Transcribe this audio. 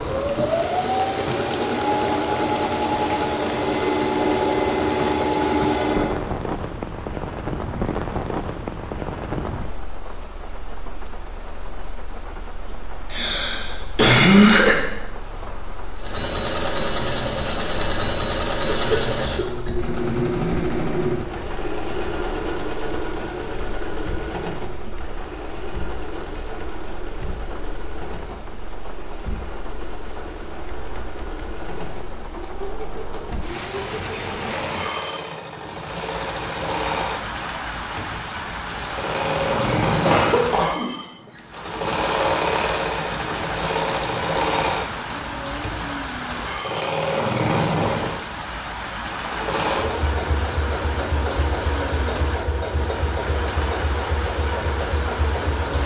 (no speech)